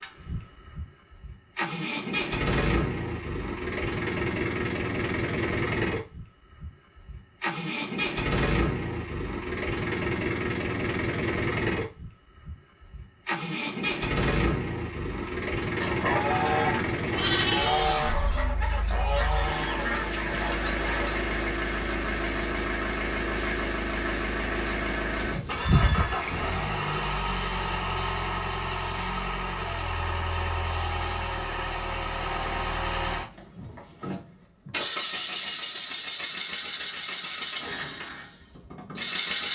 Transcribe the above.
(no speech)